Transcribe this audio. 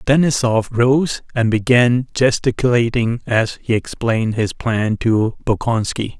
Denisov rose and began gesticulating as he explained his plan to Bolkonsky.